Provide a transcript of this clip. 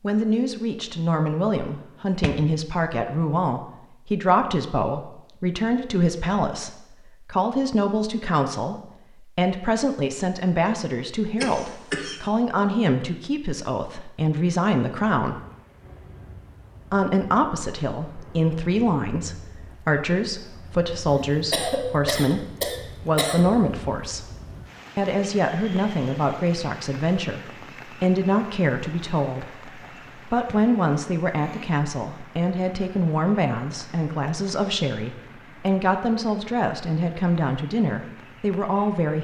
When the news reached Norman William, hunting in his park at Rouen, he dropped his bow, returned to his palace, called his nobles to council, and presently sent ambassadors to Harold, calling on him to keep his oath and resign the crown. On an opposite hill, in 3 lines, archers, foot soldiers, horsemen, was the Norman force. Had as yet heard nothing about Greystock's adventure, and did not care to be told. But when once they were at the castle, and had taken warm baths and glasses of sherry, and got themselves dressed and had come down to dinner, they were all very